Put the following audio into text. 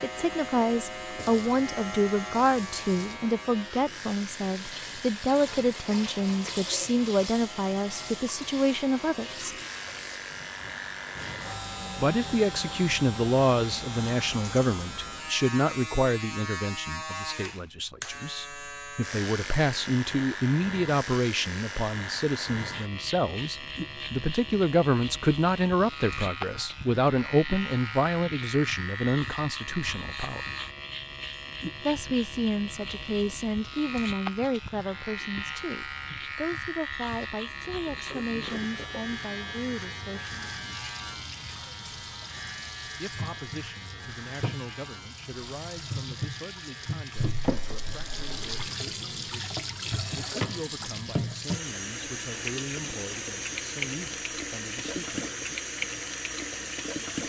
It signifies a want of due regard to, and a forgetfulness of, the delicate attentions which seem to identify us with the situation of others. But if the execution of the laws of the national government should not require the intervention of the state legislatures, if they were to pass into immediate operation upon the citizens themselves, the particular governments could not interrupt their progress without an open and violent exertion of an unconstitutional power. Thus we see in such a case, and even among very clever persons too, those who reply by silly exclamations and by rude assertions. If opposition to the national government should arise from the disorderly conduct of refractory or evasive individuals, it could be overcome by the same means which are daily employed against the same evils under the street lamp.